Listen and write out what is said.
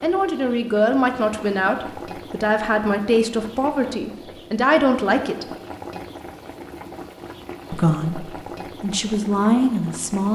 An ordinary girl might not win out, but I've had my taste of poverty, and I don't like it. Gone, and she was lying in a small